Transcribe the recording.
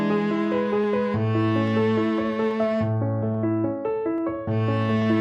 (no speech)